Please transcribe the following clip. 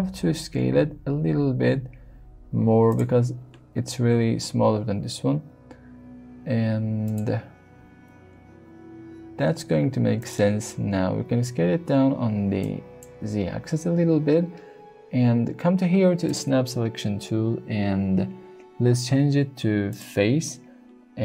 have to scale it a little bit more because it's really smaller than this one, and that's going to make sense now. We can scale it down on the z-axis a little bit and come to here to snap selection tool, and let's change it to face.